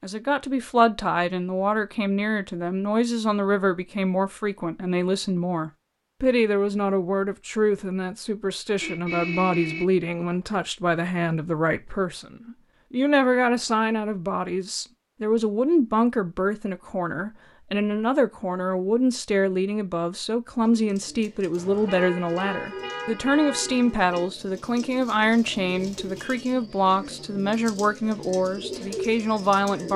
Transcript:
As it got to be flood tide and the water came nearer to them, noises on the river became more frequent, and they listened more. Pity there was not a word of truth in that superstition about bodies bleeding when touched by the hand of the right person. You never got a sign out of bodies. There was a wooden bunk or berth in a corner, and in another corner a wooden stair leading above, so clumsy and steep that it was little better than a ladder. The turning of steam paddles, to the clinking of iron chain, to the creaking of blocks, to the measured working of oars, to the occasional violent